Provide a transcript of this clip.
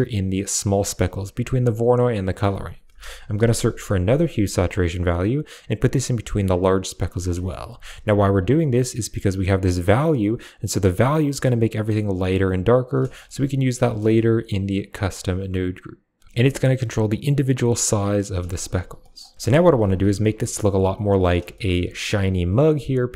in the small speckles between the Voronoi and the color ramp. I'm going to search for another hue saturation value and put this in between the large speckles as well. Now why we're doing this is because we have this value, and so the value is going to make everything lighter and darker, so we can use that later in the custom node group. And it's going to control the individual size of the speckles. So now what I want to do is make this look a lot more like a shiny mug here,